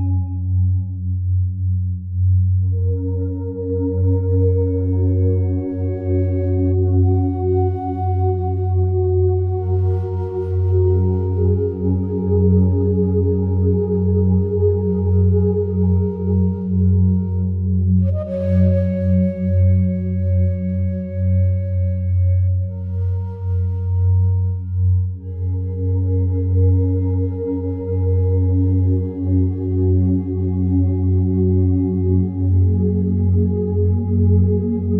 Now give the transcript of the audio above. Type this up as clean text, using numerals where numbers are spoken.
(no speech)